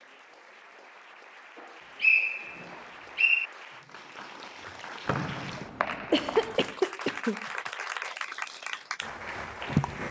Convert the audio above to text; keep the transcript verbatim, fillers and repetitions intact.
(no speech)